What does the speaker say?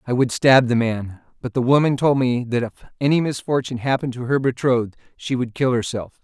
I would stab the man, but the woman told me that if any misfortune happened to her betrothed, she would kill herself.